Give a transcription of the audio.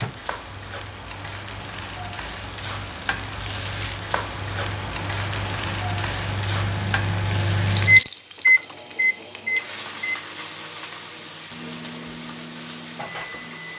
(no speech)